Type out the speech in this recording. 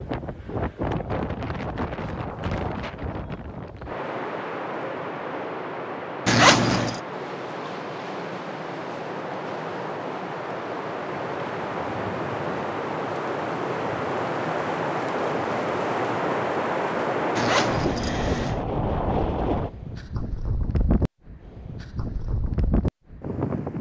(no speech)